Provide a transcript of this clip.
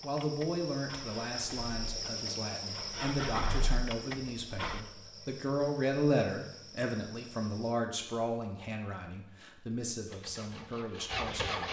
While the boy learnt the last lines of his Latin, and the doctor turned over the newspaper, the girl read a letter, evidently from the large, sprawling handwriting, the missive of some girlish correspondent.